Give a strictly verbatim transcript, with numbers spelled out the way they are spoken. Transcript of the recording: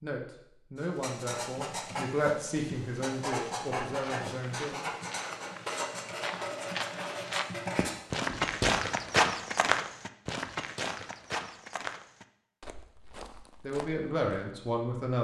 Note, no one, therefore, neglects seeking his own good or preserving his own good. They will be at variance one with another.